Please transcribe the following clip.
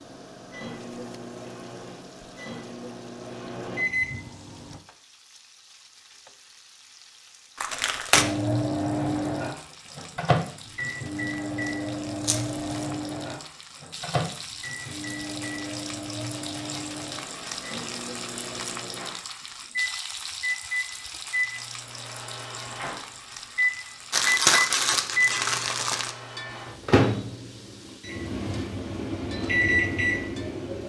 (no speech)